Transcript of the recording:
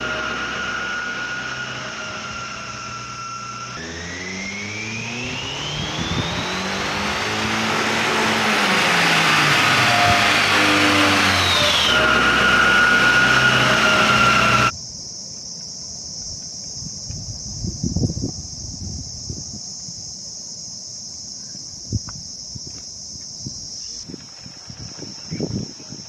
(no speech)